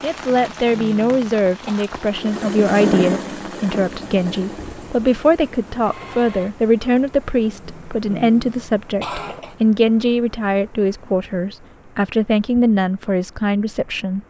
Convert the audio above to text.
"Yet let there be no reserve in the expression of your ideas," interrupted Genji. But before they could talk further the return of the priest put an end to the subject, and Genji retired to his quarters, after thanking the nun for his kind reception.